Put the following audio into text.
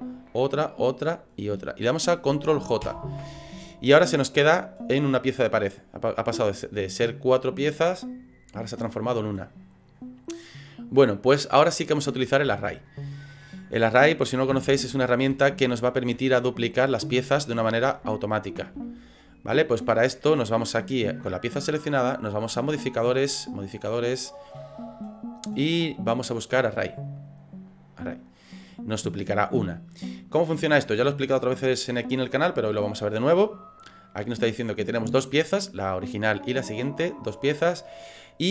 otra, otra y otra. Y le damos a Control J. Y ahora se nos queda en una pieza de pared. Ha pasado de ser 4 piezas, ahora se ha transformado en una. Bueno, pues ahora sí que vamos a utilizar el array. El array, por si no lo conocéis, es una herramienta que nos va a permitir a duplicar las piezas de una manera automática. ¿Vale? Pues para esto nos vamos aquí con la pieza seleccionada, nos vamos a modificadores, y vamos a buscar array. Nos duplicará una. ¿Cómo funciona esto? Ya lo he explicado otras veces aquí en el canal, pero hoy lo vamos a ver de nuevo. Aquí nos está diciendo que tenemos 2 piezas, la original y la siguiente, 2 piezas.